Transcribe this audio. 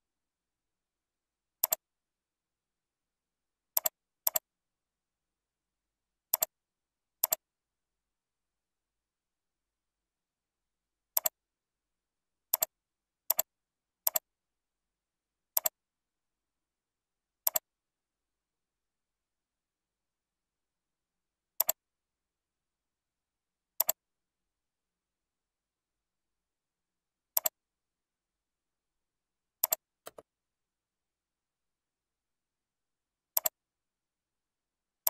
(no speech)